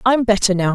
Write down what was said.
I'm better now.